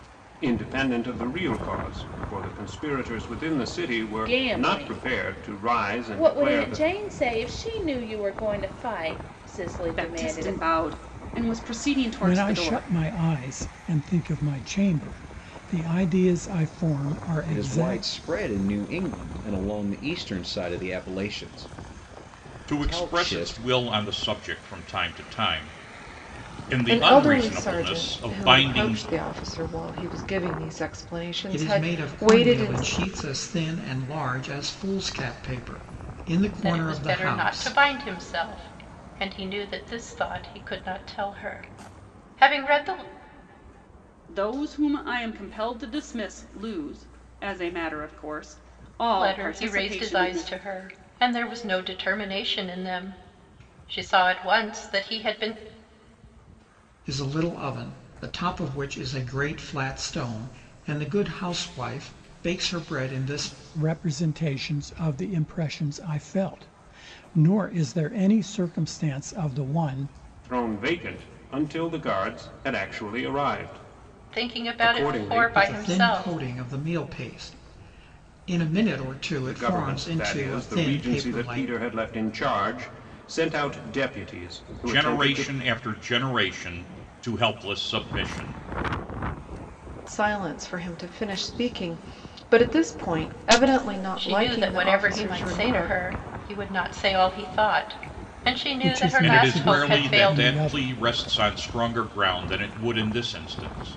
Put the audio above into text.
independent of the real cause, for the conspirators within the city were not prepared to rise and declare. What would Aunt Jane say if she knew you were going to fight? Cicely demanded. Baptiste bowed and was proceeding towards the door. When I shut my eyes and think of my chamber, the ideas I form are exact. It is widespread in New England and along the eastern side of the Appalachians. To express its will on the subject from time to time, in the unreasonableness of binding the officer while he was giving these explanations, it is made of cornmeal in sheets as thin and large as foolscap paper, in the corner of the house. It was better not to bind himself, and he knew that this thought he could not tell her. Having read those whom I am compelled to dismiss lose, as a matter of course, all letter. He raised his eyes to her, and there was no determination in them. She saw at once that he had been is a little oven, the top of which is a great flat stone, and the good housewife bakes her bread in this representations of the impressions I felt. Nor is there any circumstance of the one thrown vacant until the guards had actually arrived. Thinking about it before by himself. Thin coating of the meal paste. In a minute or two it forms into a thin Regency that Peter had left in charge sent out deputies, generation after generation, to helpless submission. Silence for him to finish speaking, but at this point, evidently not liking that whatever he might say to her, he would not say all he thought, and she knew that her last hope had failed. And it is rarely that plea rests on stronger ground than it would in this instance.